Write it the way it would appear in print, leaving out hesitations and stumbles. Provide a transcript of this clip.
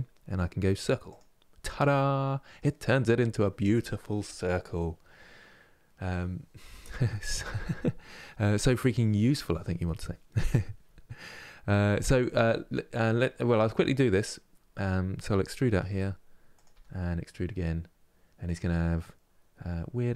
and I can go circle. Ta-da! It turns it into a beautiful circle. So freaking useful, I think you want to say. Well, I'll quickly do this. So I'll extrude out here and extrude again, and he's going to have weird